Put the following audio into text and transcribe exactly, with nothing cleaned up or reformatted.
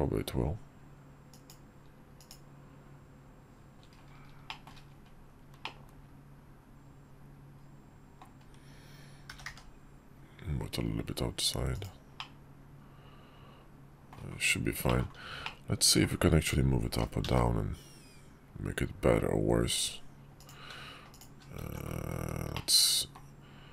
Probably it will. But a little bit outside. Uh, should be fine. Let's see if we can actually move it up or down and make it better or worse. Uh, let's